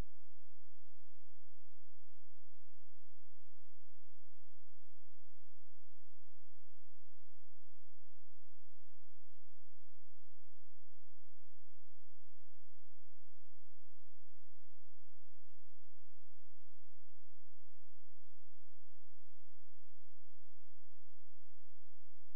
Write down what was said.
(no speech)